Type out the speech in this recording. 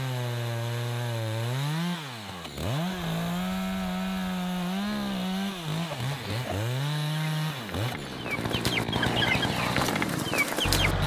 (no speech)